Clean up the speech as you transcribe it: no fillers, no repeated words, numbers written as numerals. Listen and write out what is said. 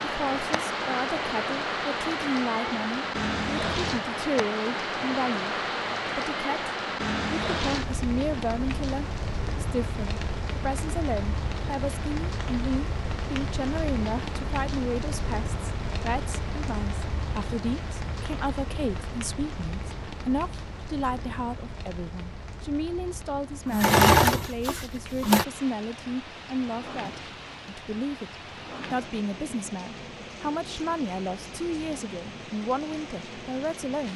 Horses or other cattle were treated in like manner, they would quickly deteriorate in value. But the cat, looked upon as a mere vermin killer, is different. The presence alone, however skinny and lean, being generally enough to frighten away those pests, rats and mice. After these came other cakes and sweetmeats, enough to delight the heart of everyone. Gemelli installed his memory in the place of his rich personality and loved that. And to believe it, not being a businessman, how much money I lost 2 years ago in one winter by rats alone.